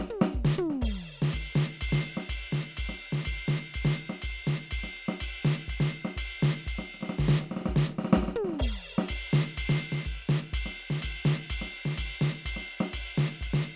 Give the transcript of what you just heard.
(no speech)